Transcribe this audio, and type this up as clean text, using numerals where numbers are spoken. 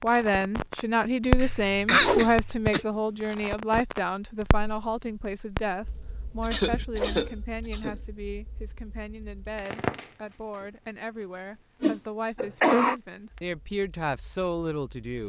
Why then should not he do the same, who has to make the whole journey of life down to the final halting place of death, more especially when the companion has to be his companion in bed, at board, and everywhere, as the wife is to her husband? They appeared to have so little to do.